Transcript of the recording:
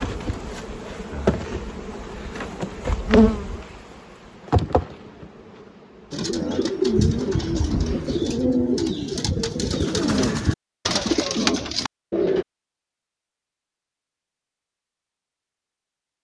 (no speech)